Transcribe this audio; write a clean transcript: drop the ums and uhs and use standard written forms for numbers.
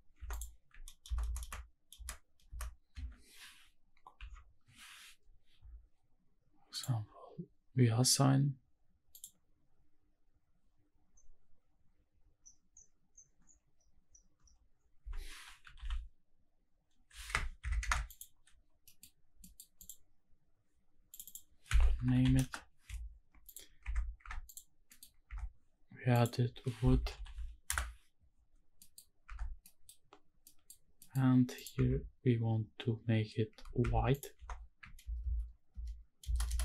example, VR sign. Name it. We added wood, and here we want to make it white.